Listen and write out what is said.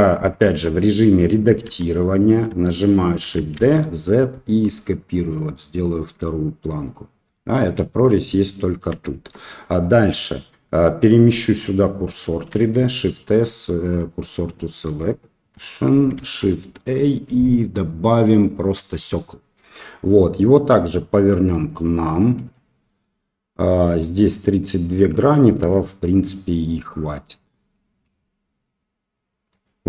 опять же, в режиме редактирования нажимаю Shift-D, Z и скопирую. Вот сделаю вторую планку. Эта прорезь есть только тут. Дальше перемещу сюда курсор 3D, Shift-S, курсор to Selection, Shift-A и добавим просто Circle. Вот, его также повернем к нам. Здесь 32 грани, того в принципе и хватит.